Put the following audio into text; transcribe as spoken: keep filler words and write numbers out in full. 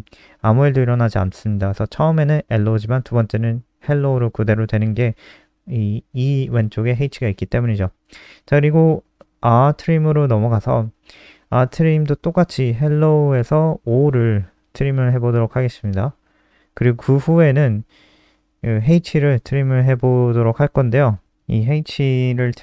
아무 일도 일어나지 않습니다. 그래서 처음에는 엘로우지만 두 번째는 헬로우로 그대로 되는 게 이, 이 왼쪽에 H가 있기 때문이죠. 자, 그리고 r트림으로 넘어가서 r트림도 똑같이 헬로우에서 O를 트림을 해보도록 하겠습니다. 그리고 그 후에는 H를 트림을 해보도록 할 건데요. 이 H를